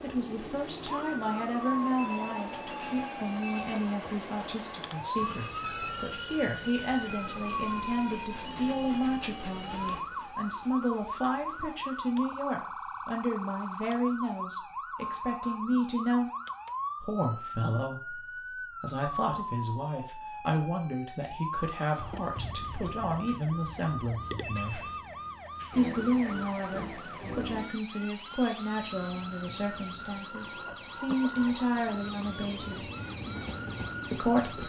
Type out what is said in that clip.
It was the first time I had ever known Wyatt to keep from me any of his artistical secrets, but here he evidently intended to steal a march upon me, and smuggle a fine picture to New York under my very nose, expecting me to know. Poor fellow! As I thought of his wife, I wondered that he could have heart to put on even the semblance of mirth. His gloom, however, which I considered quite natural under the circumstances, seemed entirely unabated. The court